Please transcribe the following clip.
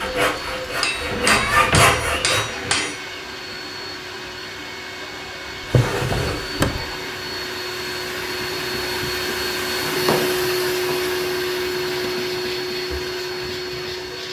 (no speech)